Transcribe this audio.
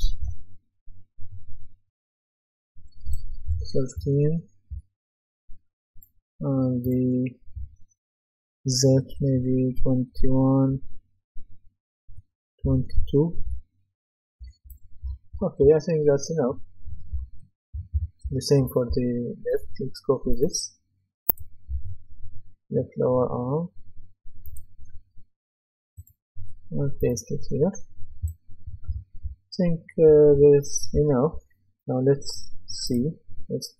16 and the Z maybe 21, 22. Okay, I think that's enough. The same for the left. Let's copy this. Left lower arm and paste it here. I think this enough. Now let's see. Let's